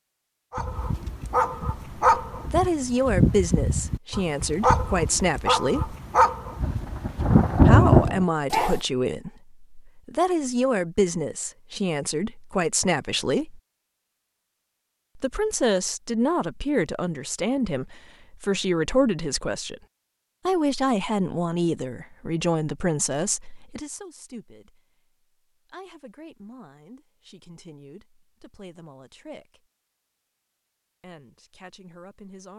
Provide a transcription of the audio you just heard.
"That is your business," she answered, quite snappishly. "How am I to put you in?" "That is your business," she answered, quite snappishly. The princess did not appear to understand him, for she retorted his question. "I wish I hadn't one either," rejoined the princess. "It is so stupid. I have a great mind," she continued, "to play them all a trick." And catching her up in his arms,